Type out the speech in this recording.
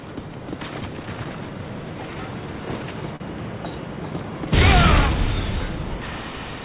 (no speech)